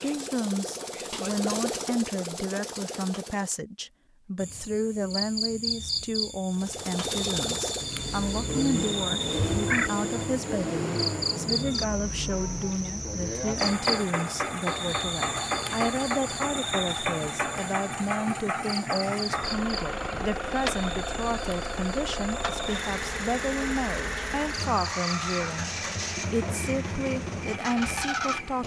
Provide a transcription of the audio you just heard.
These rooms were not entered directly from the passage, but through the landlady's 2 almost empty rooms. Unlocking a door leading out of his bedroom, Svidrigailov showed Dunya the 2 empty rooms that were to let. I read that article of his about men to whom all is permitted. The present betrothed condition is perhaps better than marriage. I am far from jeering. It's simply that I am sick of talking